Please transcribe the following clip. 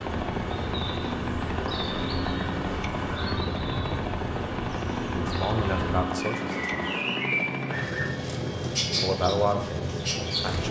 Mamma mia, che cazzo? Devo votare, guarda.